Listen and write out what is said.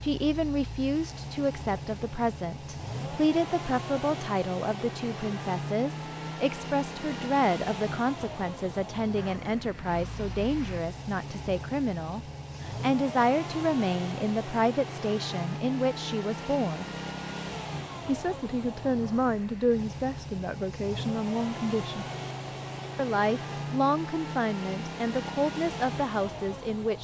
She even refused to accept of the present, pleaded the preferable title of the two princesses, expressed her dread of the consequences attending an enterprise so dangerous, not to say criminal, and desired to remain in the private station in which she was born. He said that he could turn his mind to doing his best in that vocation on one condition. Her life, long confinement, and the coldness of the houses in which